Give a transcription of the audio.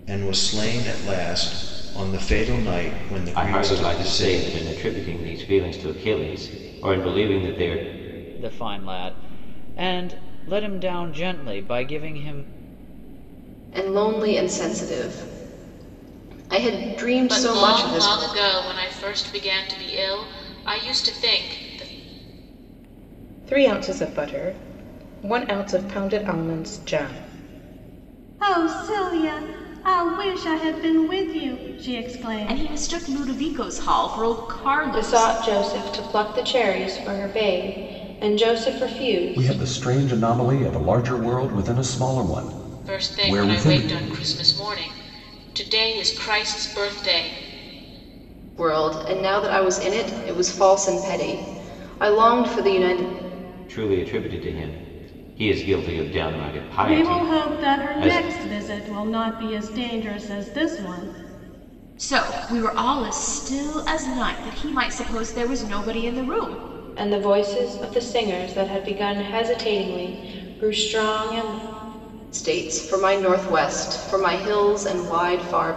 and was slain at last on the fatal night when the... I hardly like to say that in attributing these feelings to Achilles, or in believing that they're... The fine lad. And let him down gently by giving him... And lonely and sensitive. I had dreamed so much of this... But long ago, when I first began to be ill, I used to think that... 3 ounces of butter, 1 ounce of pounded almonds, jam. Oh, Celia, I wish I had been with you, she exclaimed. And he mistook Ludovico's hall for old Carlos. Besought Joseph to pluck the cherries for her babe, and Joseph refused. We have the strange anomaly of a larger world within a smaller one. First thing when I waked on Christmas morning, today is Christ's birthday. World, and now that I was in it, it was false and petty. I longed for the united... Truly attributed to him. He is guilty of downright impiety. We will hope that her next visit will not be as dangerous as this one. So, we were all as still as night that he might suppose there was nobody in the room. And the voices of the singers that had begun hesitatingly grew strong and... States, for my northwest, for my hills and wide far...